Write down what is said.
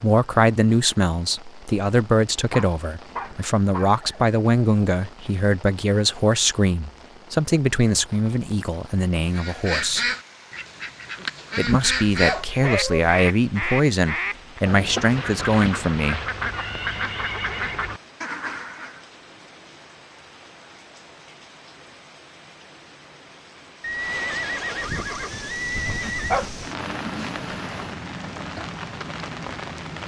More cried the new smells. The other birds took it over, and from the rocks by the Wengunga he heard Bagheera's hoarse scream, something between the scream of an eagle and the neighing of a horse. It must be that carelessly I have eaten poison, and my strength is going from me.